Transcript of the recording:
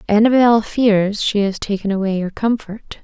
Annabelle fears she has taken away your comfort.